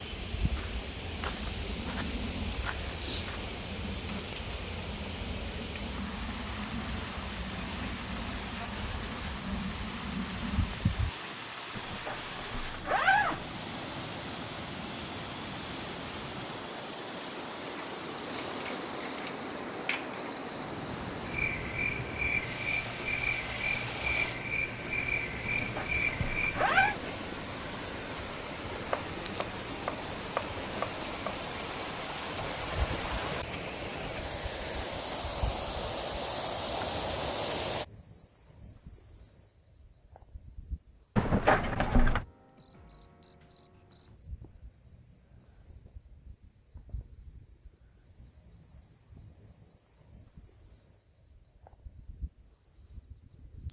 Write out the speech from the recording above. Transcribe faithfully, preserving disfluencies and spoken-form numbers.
(no speech)